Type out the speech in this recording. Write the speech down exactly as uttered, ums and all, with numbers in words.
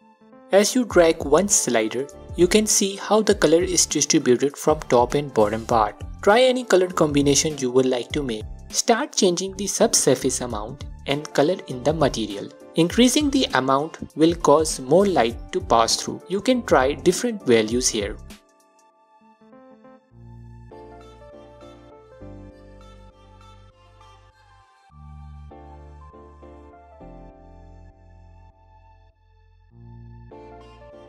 As you drag one slider, you can see how the color is distributed from top and bottom part. Try any color combination you would like to make. Start changing the subsurface amount and color in the material. Increasing the amount will cause more light to pass through. You can try different values here.